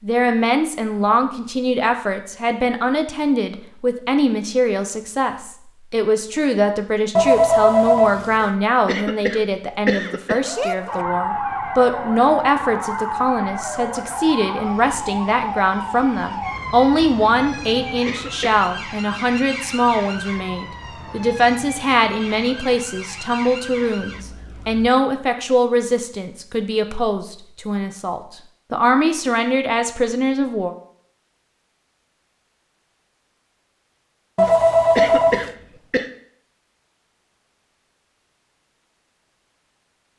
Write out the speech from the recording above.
Their immense and long-continued efforts had been unattended with any material success. It was true that the British troops held no more ground now than they did at the end of the first year of the war, but no efforts of the colonists had succeeded in wresting that ground from them. Only one 8-inch shell and 100 small ones remained. The defenses had in many places tumbled to ruins, and no effectual resistance could be opposed to an assault. The army surrendered as prisoners of war.